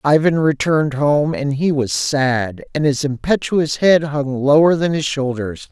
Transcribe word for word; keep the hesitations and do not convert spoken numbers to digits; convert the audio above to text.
Ivan returned home, and he was sad, and his impetuous head hung lower than his shoulders.